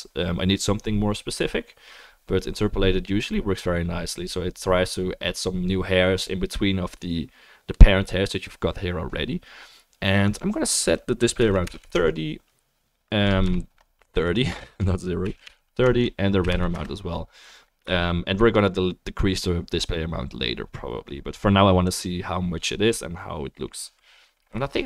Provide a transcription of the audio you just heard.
I need something more specific, but interpolated usually works very nicely. So it tries to add some new hairs in between of the parent hairs that you've got here already. And I'm going to set the display around to 30, 30, not 0, 30, and the render amount as well. And we're going to decrease the display amount later probably, but for now I want to see how much it is and how it looks. And I think